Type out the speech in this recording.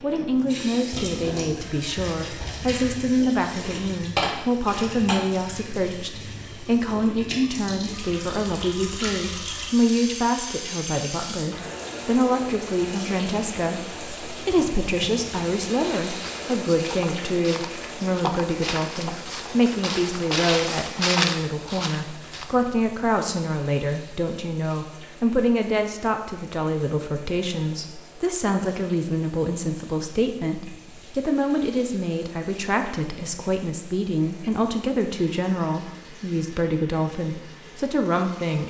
What an English nosegay they made, to be sure, as they stood in the back of the room, while paterfamilias approached, and calling each in turn, gave her a lovely bouquet from a huge basket held by the butler. Then electrically from Francesca, "It is Patricia's Irish letter. A good thing, too," murmured Bertie Godolphin, making a beastly row in that naming little corner, collecting a crowd sooner or later, don't you know, and putting a dead stop to the jolly little flirtations. This sounds like a reasonable and sensible statement, yet the moment it is made I retract it as quite misleading and altogether too general, mused Bertie Godolphin. Such a rum thing